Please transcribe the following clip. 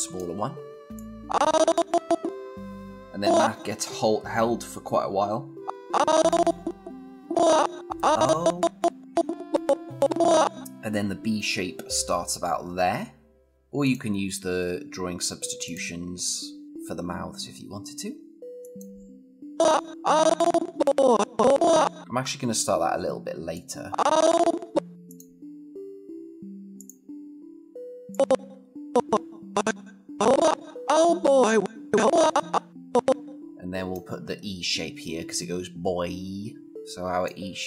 smaller one. Oh! And then that gets held for quite a while. Oh! And then the B shape starts about there. Or you can use the drawing substitutions for the mouths if you wanted to. I'm actually going to start that a little bit later. And then we'll put the E shape here because it goes boy. So our E